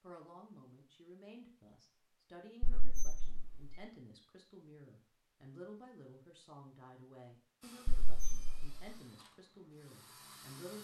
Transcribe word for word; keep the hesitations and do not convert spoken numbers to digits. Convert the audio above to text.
For a long moment she remained thus, studying her reflection, intent in this crystal mirror, and little by little her song died away. Her reflection, intent in this crystal mirror, and little